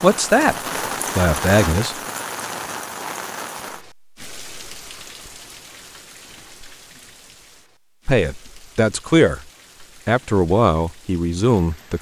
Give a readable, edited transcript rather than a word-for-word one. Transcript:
What's that? Laughed Agnes. Pay it. That's clear. After a while, he resumed the